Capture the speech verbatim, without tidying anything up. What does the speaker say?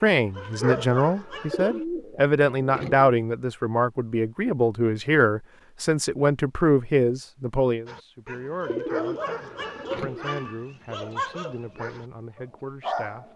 Strange, isn't it, General? He said, evidently not doubting that this remark would be agreeable to his hearer, since it went to prove his, Napoleon's, superiority to Prince Andrew, having received an appointment on the headquarters staff,